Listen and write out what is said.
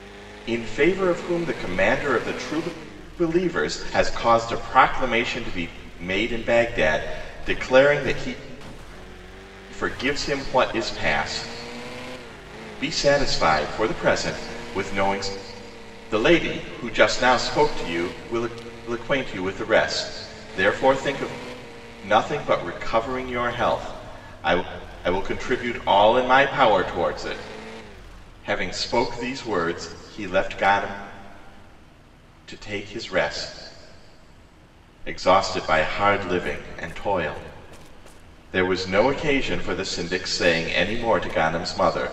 in favor of whom the commander of the true believers has caused a proclamation to be made in Baghdad, declaring that he forgives him what is past. Be satisfied, for the present, with knowing the lady who just now spoke to you will acquaint you with the rest. Therefore think of nothing but recovering your health. I will contribute all in my power towards it. Having spoke these words, he left Ghanem to take his rest, exhausted by hard living and toil. There was no occasion for the Syndic's saying any more to Ghanem's mother,